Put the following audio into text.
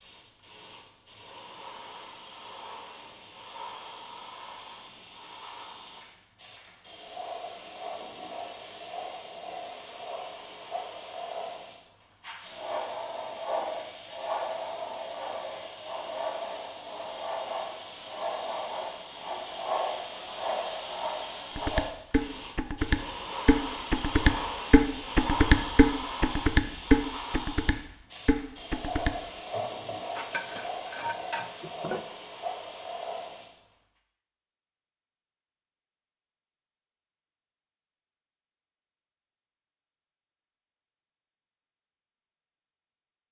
(no speech)